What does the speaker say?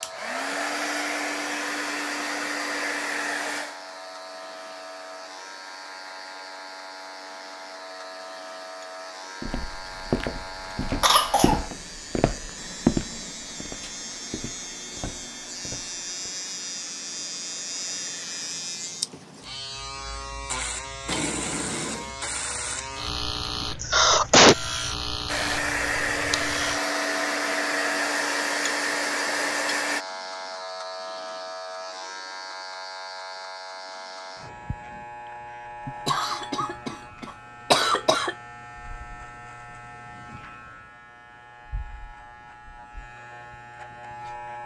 (no speech)